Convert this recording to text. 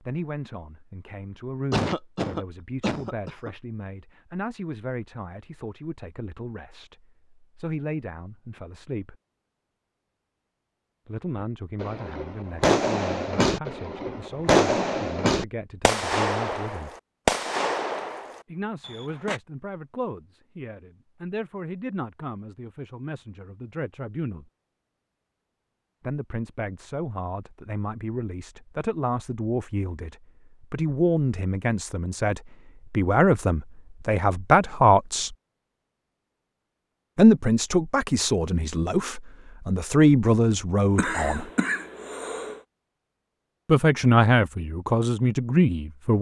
Then he went on and came to a room where there was a beautiful bed freshly made, and as he was very tired, he thought he would take a little rest. So he lay down and fell asleep. The little man took him by the hand and led him through the passage, but the soldier didn't want to forget to take the blue lamp with him. Ignacio was dressed in private clothes, he added, and therefore he did not come as the official messenger of the dread tribunal. Then the prince begged so hard that they might be released that at last the dwarf yielded. But he warned him against them and said, "Beware of them, they have bad hearts." Then the prince took back his sword and his loaf, and the three brothers rode on. The affection I have for you causes me to grieve for